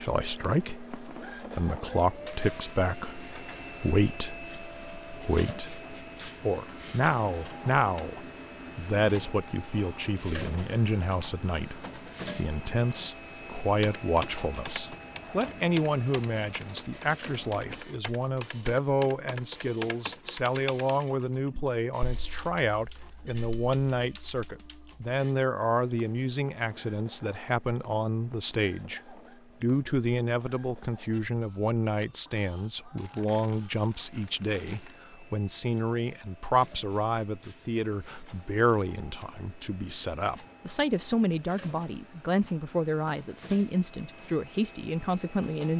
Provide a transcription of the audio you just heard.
Shall I strike? And the clock ticks back. Wait. Wait. Or, now! Now! That is what you feel chiefly in the engine house at night. The intense, quiet watchfulness. Let anyone who imagines the actor's life is one of Bevo and Skittles sally along with a new play on its tryout in the one-night circuit. Then there are the amusing accidents that happen on the stage, due to the inevitable confusion of one-night stands with long jumps each day, when scenery and props arrive at the theater barely in time to be set up. The sight of so many dark bodies glancing before their eyes at the same instant drew a hasty and consequently an